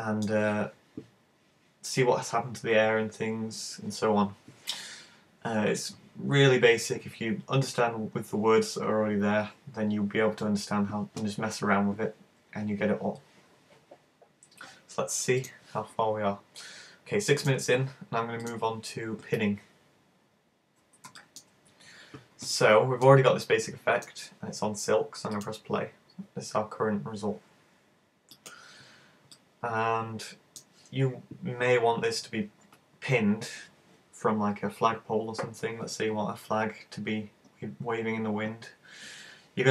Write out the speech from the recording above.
and see what has happened to the air and things and so on. It's really basic. If you understand with the words that are already there, then you'll be able to understand how and just mess around with it and you get it all. So let's see how far we are. Okay, 6 minutes in, and I'm going to move on to pinning. So we've already got this basic effect and it's on silk, so I'm going to press play. This is our current result. And you may want this to be pinned from like a flagpole or something. Let's say you want a flag to be waving in the wind.